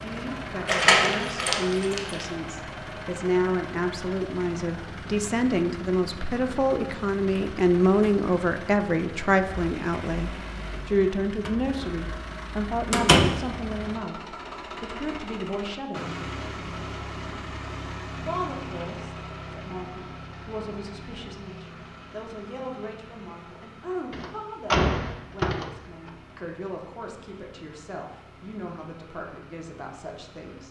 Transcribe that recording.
Communications is now an absolute miser, descending to the most pitiful economy and moaning over every trifling outlay. She returned to the nursery and thought now put something in her mouth. It proved to be the boy's shadow. Father, said Martha, who was of a suspicious nature. There was a yell of rage from Martha, and oh, Father! Wendy exclaimed. Kurt, you'll of course keep it to yourself. You know how the department is about such things.